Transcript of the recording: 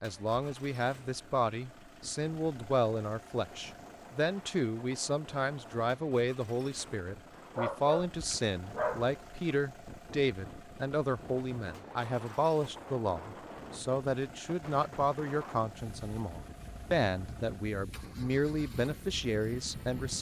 As long as we have this body, sin will dwell in our flesh. Then too we sometimes drive away the Holy Spirit. We fall into sin, like Peter, David, and other holy men. I have abolished the law, so that it should not bother your conscience anymore. And that we are merely beneficiaries and recipients